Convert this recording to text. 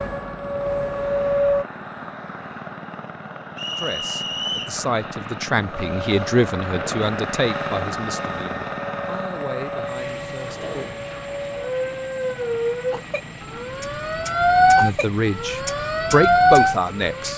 Stress at the sight of the tramping he had driven her to undertake by his misdemeanour, far away behind the first corner of the ridge. Break both our necks,